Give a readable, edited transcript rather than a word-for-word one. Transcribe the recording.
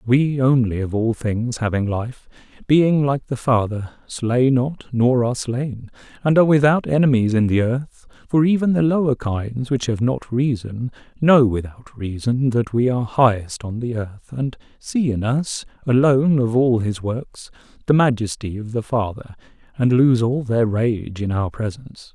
we only of all things having life, being like the Father, slay not, nor are slain, and are without enemies in the earth, for even the lower kinds, which have not reason, know without reason that we are highest on the earth, and see in us, alone of all his works, the majesty of the Father, and lose all their rage in our presence.